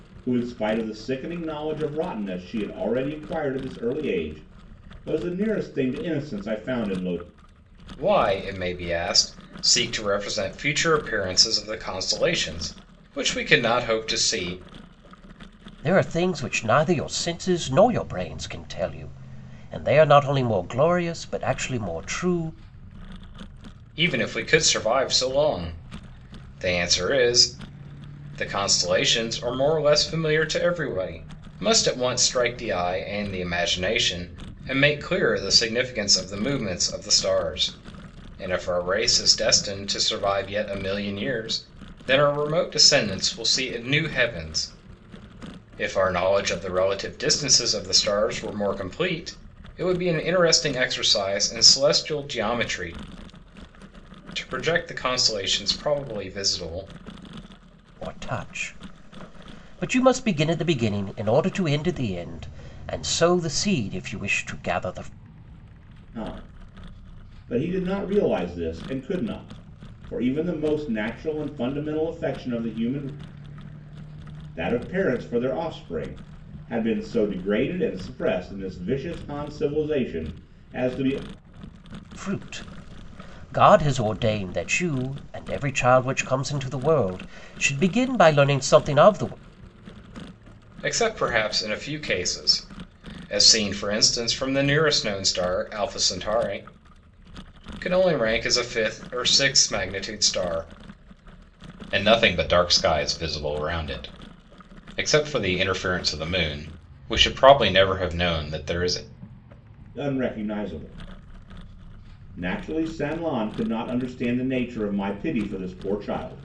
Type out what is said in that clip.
who, in spite of the sickening knowledge of rottenness she had already acquired at this early age, was the nearest thing to innocence I found in Lotus. Why, it may be asked, seek to represent future appearances of the constellations, which we cannot hope to see? There are things which neither your senses nor your brains can tell you, and they are not only more glorious, but actually more true. Even if we could survive so long. The answer is, the constellations are more or less familiar to everybody, must at once strike the eye and the imagination, and make clear the significance of the movements of the stars. And if our race is destined to survive yet 1,000,000 years, then our remote descendants will see new heavens. If our knowledge of the relative distances of the stars were more complete, it would be an interesting exercise in celestial geometry to project the constellations probably visible. Or touch. But you must begin at the beginning in order to end at the end, and sow the seed if you wish to gather the... But he did not realize this, and could not, for even the most natural and fundamental affection of the human, that of parents for their offspring, had been so degraded and suppressed in this vicious Han civilization as to be... Fruit. God has ordained that you, and every child which comes into the world, should begin by learning something of the world. Except perhaps in a few cases, as seen for instance from the nearest known star, Alpha Centauri, can only rank as a 5th or 6th magnitude star, and nothing but dark sky is visible around it. Except for the interference of the moon, we should probably never have known that there is unrecognizable. Naturally, San Lan could not understand the nature of my pity for this poor child.